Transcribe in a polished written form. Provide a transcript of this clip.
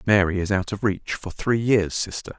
Mary is out of reach for 3 years, sister.